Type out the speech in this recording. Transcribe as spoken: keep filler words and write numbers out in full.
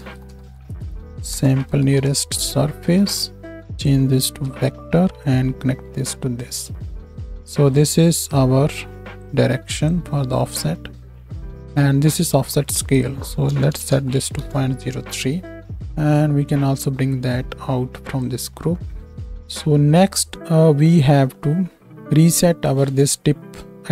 sample nearest surface, change this to vector and connect this to this. So this is our direction for the offset, and this is offset scale. So let's set this to zero point zero three, and we can also bring that out from this group. So next uh, we have to reset our this tip